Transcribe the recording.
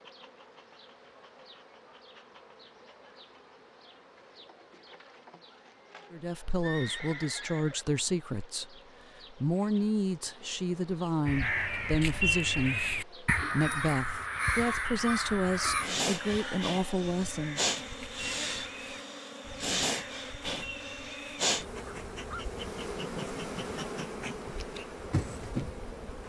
Deaf pillows will discharge their secrets. More needs she the divine than the physician. Macbeth. Death presents to us a great and awful lesson.